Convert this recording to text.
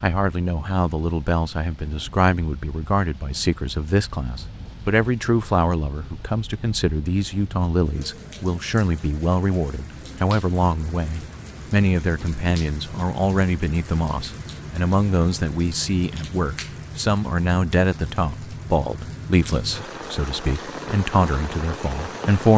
I hardly know how the little bells I have been describing would be regarded by seekers of this class, but every true flower lover who comes to consider these Utah lilies will surely be well rewarded, however long the way. Many of their companions are already beneath the moss, and among those that we see at work, some are now dead at the top, bald, leafless, so to speak, and tottering to their fall, and 4